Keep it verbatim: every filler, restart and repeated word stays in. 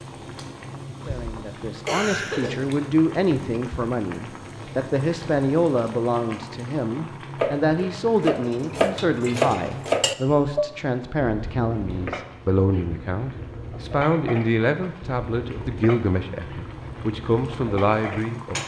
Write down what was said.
Declaring that this honest preacher would do anything for money, that the Hispaniola belonged to him, and that he sold it me absurdly high. The most transparent calumnies. Babylonian account is found in the eleventh tablet of the Gilgamesh epic, which comes from the library of